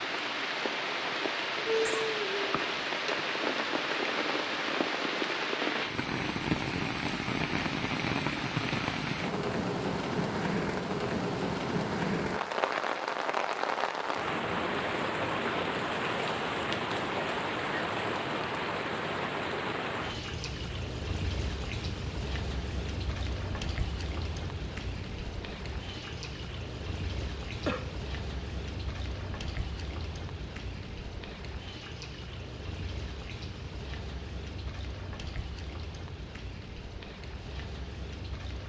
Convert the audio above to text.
(no speech)